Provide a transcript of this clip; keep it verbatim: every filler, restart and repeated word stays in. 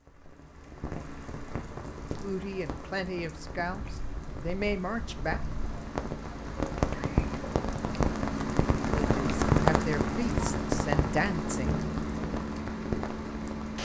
booty and plenty of scalps, they may march back. Villagers have their feasts and dancing.